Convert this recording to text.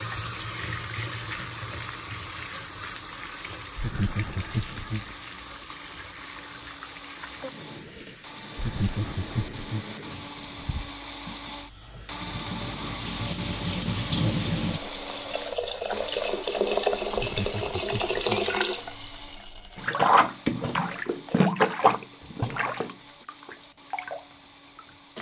(no speech)